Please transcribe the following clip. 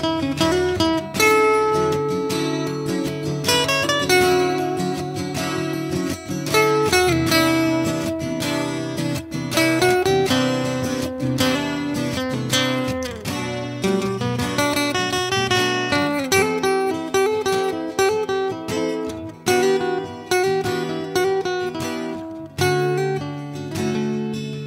(no speech)